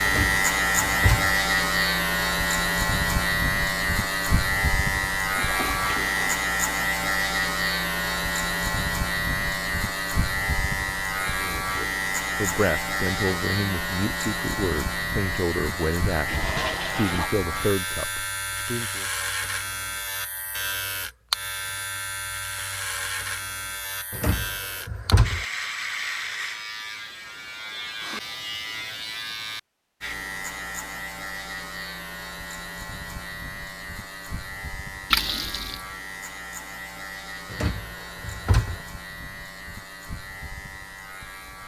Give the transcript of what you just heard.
Her breath bent over him with mute secret words, faint odor of wedded ashes. Stephen filled a third cup. Spoonful.